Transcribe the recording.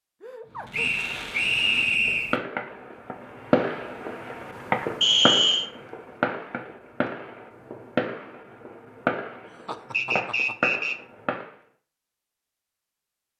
(no speech)